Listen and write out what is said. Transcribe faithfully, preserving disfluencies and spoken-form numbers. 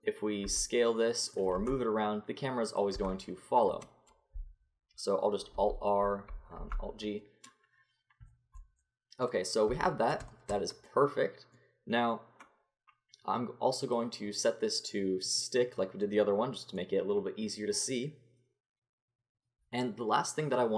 if we scale this or move it around, the camera is always going to follow. So I'll just Alt R, um, Alt G. Okay, so we have that. That is perfect. Now, I'm also going to set this to stick like we did the other one, just to make it a little bit easier to see. And the last thing that I want